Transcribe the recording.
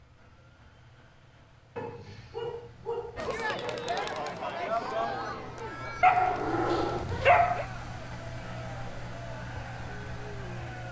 (no speech)